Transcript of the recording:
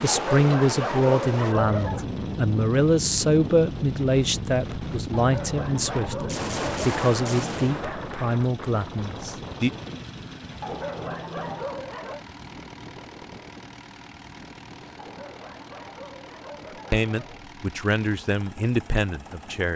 The spring was abroad in the land, and Marilla's sober middle-aged step was lighter and swifter because of his deep primal gladness. Payment which renders them independent of charity.